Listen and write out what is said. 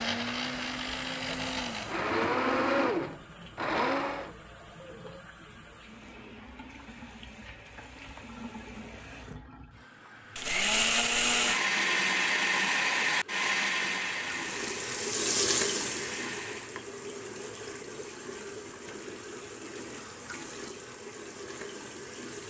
(no speech)